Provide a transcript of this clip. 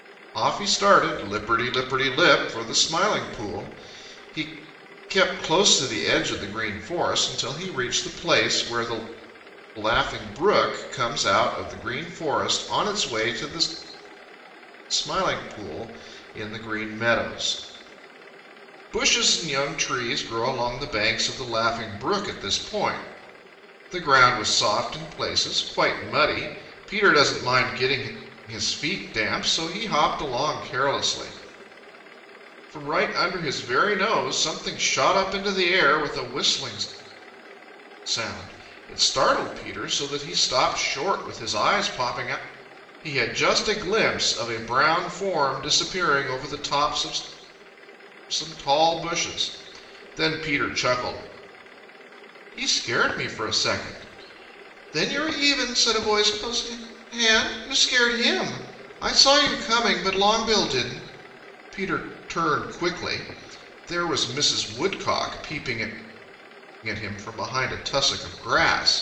Off he started, lipperty-lipperty-lip, for the Smiling Pool. He kept close to the edge of the Green Forest until he reached the place where the Laughing Brook comes out of the Green Forest on its way to the Smiling Pool in the Green Meadows. Bushes and young trees grow along the banks of the Laughing Brook at this point. The ground was soft in places, quite muddy. Peter doesn't mind getting his feet damp, so he hopped along carelessly. From right under his very nose, something shot up into the air with a whistling sound. It startled Peter so that he stopped short with his eyes popping out. He had just a glimpse of a brown form disappearing over the tops of some tall bushes. Then Peter chuckled. "He scared me for a second." "Then you're even," said a voice close to hand. "You scared him. I saw you coming, but Longbill didn't." Peter turned quickly. There was Mrs. Woodcock peeping at him from behind a tussock of grass.